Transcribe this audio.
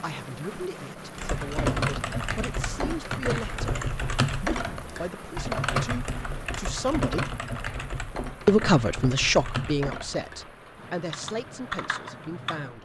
I haven't opened it yet, said the White, but it seems to be a letter by the policeman to somebody. They recovered from the shock of being upset, and their slates and pencils have been found.